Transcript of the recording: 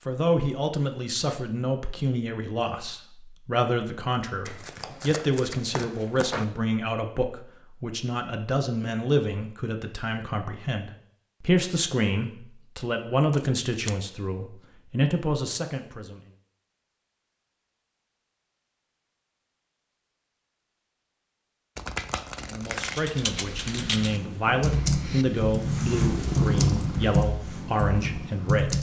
For though he ultimately suffered no pecuniary loss, rather the contrary, yet there was considerable risk in bringing out a book which not a dozen men living could at the time comprehend. Pierce the screen, to let one of the constituents through, and interpose a second prism in the most striking of which Newton named violet, indigo, blue, green, yellow, orange, and red.